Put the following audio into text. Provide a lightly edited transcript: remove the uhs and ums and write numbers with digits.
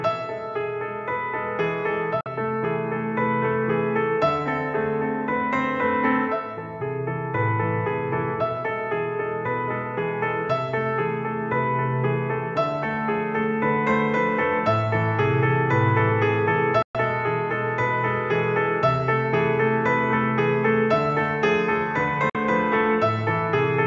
(no speech)